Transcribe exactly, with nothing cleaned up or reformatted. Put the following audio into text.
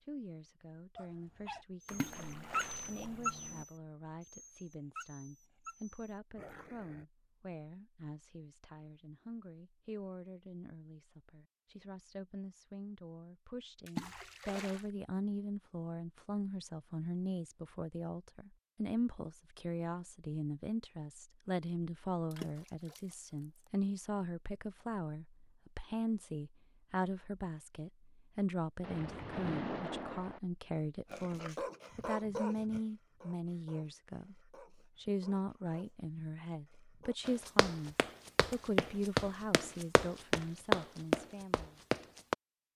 Two years ago, during the first week in June, an English traveller arrived at Siebenstein and put up at the Krone, where, as he was tired and hungry, he ordered an early supper. She thrust open the swing door, pushed in, bent over the uneven floor, and flung herself on her knees before the altar. An impulse of curiosity and of interest led him to follow her at a distance, and he saw her pick a flower, a pansy, out of her basket, and drop it into the Krone, which caught and carried it forward. But that is many, many years ago. She is not right in her head, but she is harmless. Look what a beautiful house he has built for himself and his family.